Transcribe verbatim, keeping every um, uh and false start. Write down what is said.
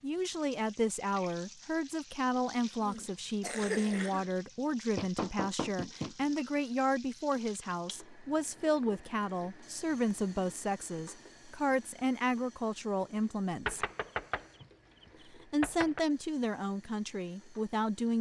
Usually at this hour, herds of cattle and flocks of sheep were being watered or driven to pasture, and the great yard before his house was filled with cattle, servants of both sexes, carts, and agricultural implements, and sent them to their own country without doing